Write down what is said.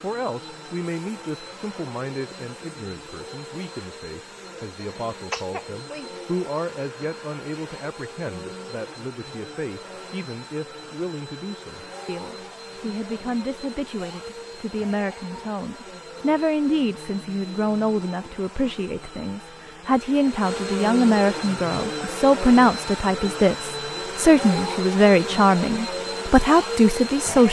Or else, we may meet this simple-minded and ignorant persons, weak in the faith, as the Apostle calls them, who are as yet unable to apprehend that liberty of faith, even if willing to do so. He had become dishabituated to the American tone. Never indeed, since he had grown old enough to appreciate things, had he encountered a young American girl of so pronounced a type as this. Certainly she was very charming, but how deucedly social